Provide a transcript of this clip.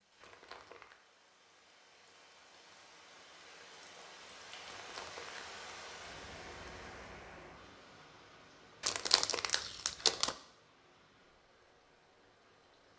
(no speech)